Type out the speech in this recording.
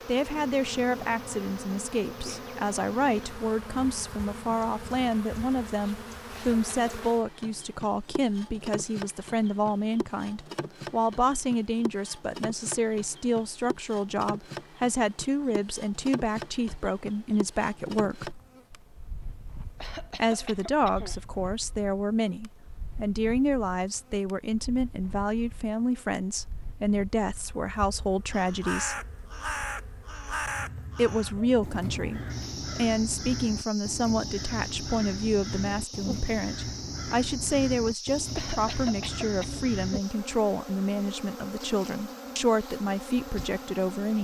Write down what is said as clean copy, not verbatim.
They have had their share of accidents and escapes. As I write, word comes from a far-off land that one of them, whom Seth Bullock used to call Kim because he was the friend of all mankind, while bossing a dangerous but necessary steel structural job, has had 2 ribs and 2 back teeth broken and is back at work. As for the dogs, of course, there were many, and during their lives they were intimate and valued family friends, and their deaths were household tragedies. It was real country, and speaking from the somewhat detached point of view of the masculine parent, I should say there was just the proper mixture of freedom and control in the management of the children, short that my feet projected over any